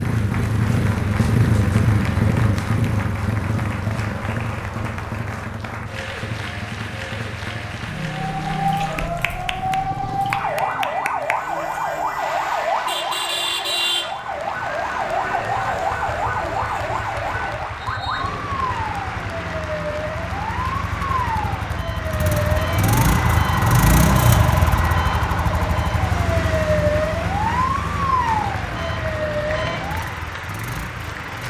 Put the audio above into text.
(no speech)